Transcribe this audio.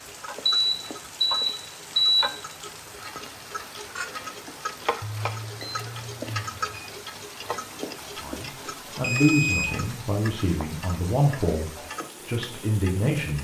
And lose nothing by receiving under one form just indignation.